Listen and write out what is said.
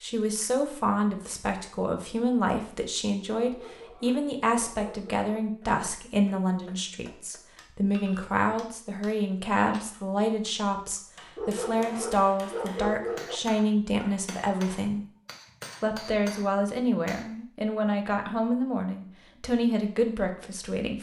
She was so fond of the spectacle of human life that she enjoyed even the aspect of gathering dusk in the London streets. The moving crowds, the hurrying cabs, the lighted shops, the flaring stalls, the dark, shining dampness of everything. Slept there as well as anywhere, and when I got home in the morning, Tony had a good breakfast waiting